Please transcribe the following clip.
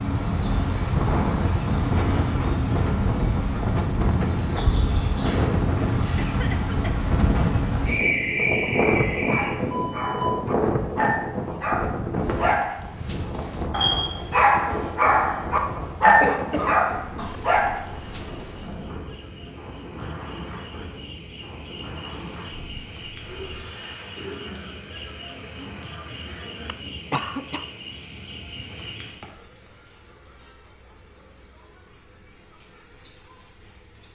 (no speech)